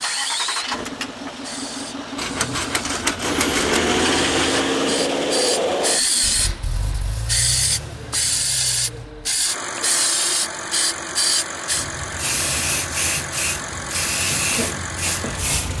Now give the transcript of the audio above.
(no speech)